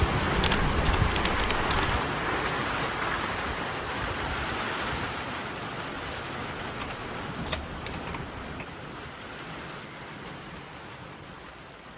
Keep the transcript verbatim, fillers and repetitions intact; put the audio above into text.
(no speech)